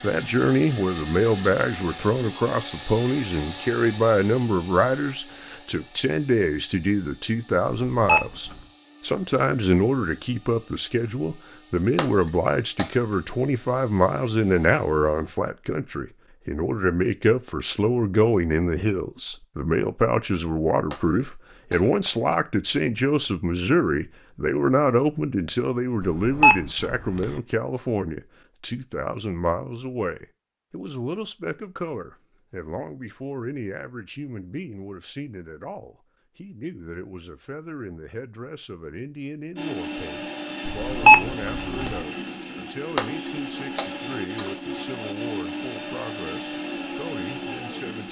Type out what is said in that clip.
That journey, where the mailbags were thrown across the ponies and carried by a number of riders, took 10 days to do the 2,000 miles. Sometimes, in order to keep up the schedule, the men were obliged to cover 25 miles in an hour on flat country, in order to make up for slower going in the hills. The mail pouches were waterproof, and once locked at St. Joseph, Missouri, they were not opened until they were delivered in Sacramento, California, 2,000 miles away. It was a little speck of color, and long before any average human being would have seen it at all, he knew that it was a feather in the headdress of an Indian in war paint, followed one after another, until in 1863, with the Civil War in full progress, Cody, then